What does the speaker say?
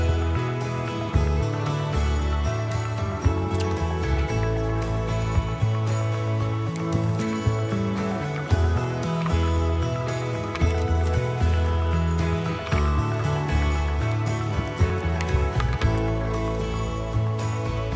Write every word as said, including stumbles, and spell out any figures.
(no speech)